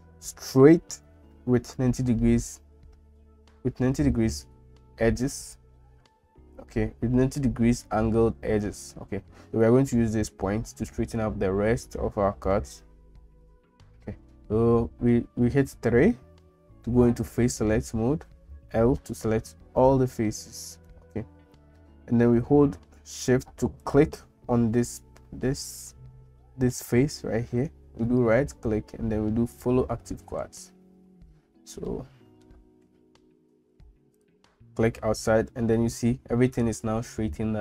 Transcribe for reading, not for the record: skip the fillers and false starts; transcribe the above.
straight with 90 degrees edges. Okay, with 90 degrees angled edges. Okay, so we are going to use this point to straighten up the rest of our cuts. Okay, so we hit 3 to go into face select mode, L to select all the faces. Okay, and then we hold shift to click on this face right here. We do right click and then we do follow active quads. So click outside and then you see everything is now straightened